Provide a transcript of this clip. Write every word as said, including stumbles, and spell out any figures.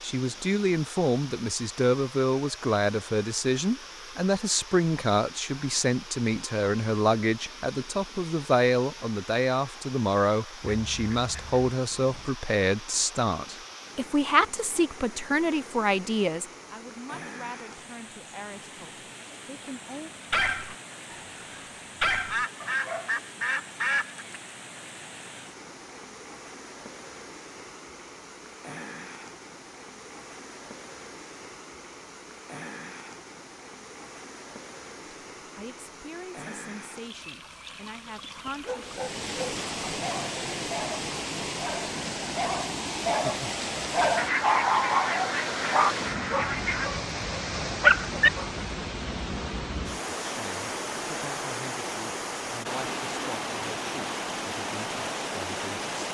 She was duly informed that Missus d'Urberville was glad of her decision, and that a spring cart should be sent to meet her and her luggage at the top of the vale on the day after the morrow, when she must hold herself prepared to start. If we had to seek paternity for ideas, I would much rather turn to Aristotle. They can only... I experience a sensation, and I have conscious...